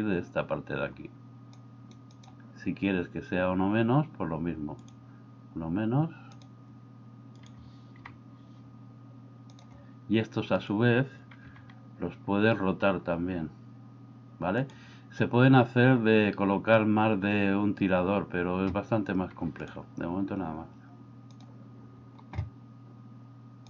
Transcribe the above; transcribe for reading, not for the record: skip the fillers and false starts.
de esta parte de aquí. Si quieres que sea uno menos, pues lo mismo. Uno menos. Y estos a su vez los puedes rotar también, ¿vale? Se pueden hacer de colocar más de un tirador, pero es bastante más complejo. De momento nada más.